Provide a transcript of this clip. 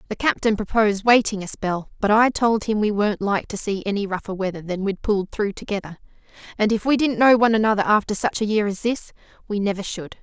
The captain proposed waiting a spell, but I told him we weren't like to see any rougher weather than we'd pulled through together, and if we didn't know one another after such a year as this, we never should.